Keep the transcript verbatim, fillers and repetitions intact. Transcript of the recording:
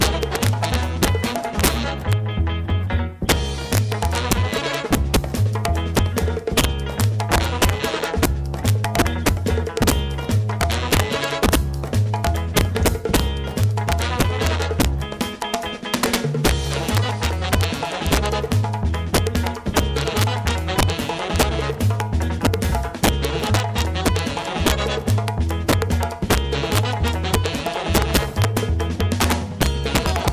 (no speech)